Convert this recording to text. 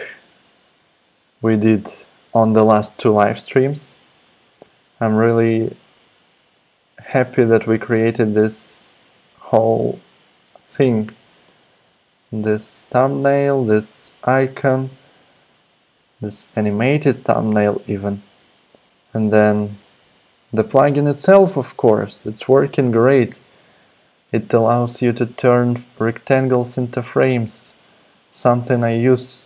we did on the last 2 live streams. I'm really happy that we created this whole thing, this thumbnail, this icon, this animated thumbnail even, and then the plugin itself, of course, it's working great. It allows you to turn rectangles into frames, something I use